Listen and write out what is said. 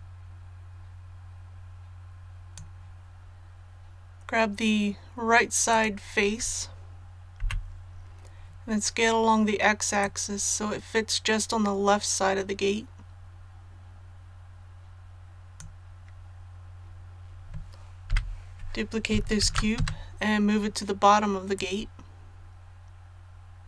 Grab the right side face and then scale along the x-axis so it fits just on the left side of the gate. Duplicate this cube and move it to the bottom of the gate.